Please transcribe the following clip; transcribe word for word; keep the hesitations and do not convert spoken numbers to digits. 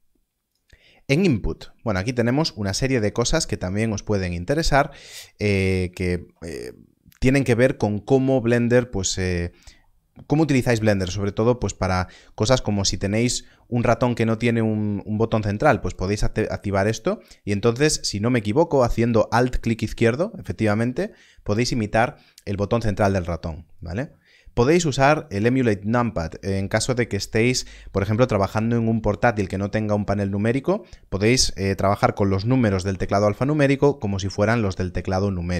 En Input, bueno, aquí tenemos una serie de cosas que también os pueden interesar, eh, que eh, tienen que ver con cómo Blender, pues, eh, cómo utilizáis Blender, sobre todo, pues, para cosas como si tenéis un ratón que no tiene un, un botón central, pues podéis activar esto y entonces, si no me equivoco, haciendo Alt clic izquierdo, efectivamente, podéis imitar el botón central del ratón, ¿vale? Podéis usar el Emulate Numpad en caso de que estéis, por ejemplo, trabajando en un portátil que no tenga un panel numérico. Podéis eh, trabajar con los números del teclado alfanumérico como si fueran los del teclado numérico.